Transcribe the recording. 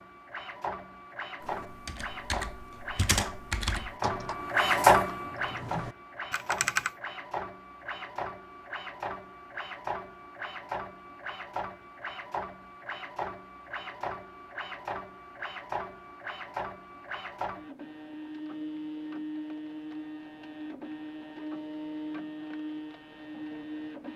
(no speech)